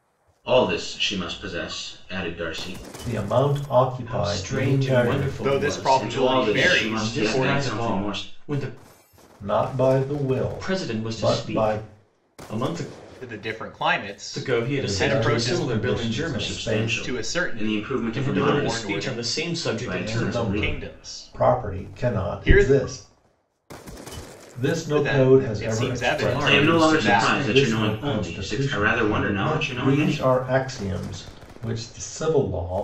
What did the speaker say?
All this she must possess, added Darcy. The amount occupied. Strange and wonderful. Though this probability varies according to law. When the not by the will president was to speak a month ago. The different climates ago, he had ascended a similar bill in Germany to a certain in the improvement of delivered a speech on the same subject in terms of kingdoms. Property cannot exist. This no code has ever expressed. I am no longer surprised that you're knowing only 6. I rather wonder now that you're knowing any. These are axioms which the civil law